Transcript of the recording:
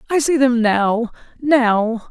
I see them now.